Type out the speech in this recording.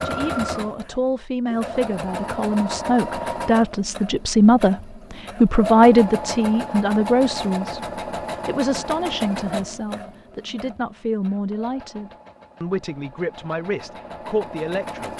She even saw a tall female figure by the column of smoke, doubtless the gypsy mother, who provided the tea and other groceries. It was astonishing to herself that she did not feel more delighted. Unwittingly gripped my wrist, caught the electrode,